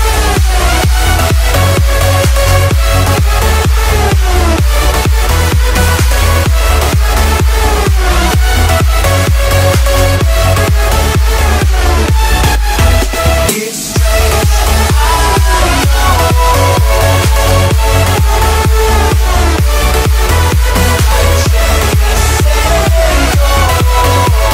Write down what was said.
(no speech)